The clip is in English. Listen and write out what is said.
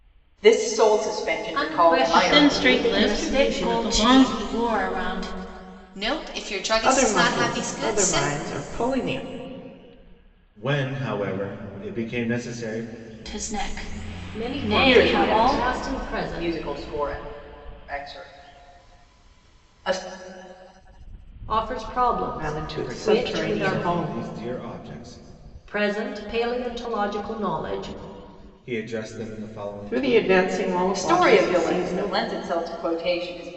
This soul suspension is called Western Street lives with a long floor around. Note, if your druggist is not happy, other minds are pulling the... When, however, it became necessary... His neck. Many years all past and present. Musical score excerpt. Offers problems. Into a subterranean home. These dear objects. Present paleontological knowledge. He addressed them in the following... Through the advancing wall of story of villains that lends itself to quotation is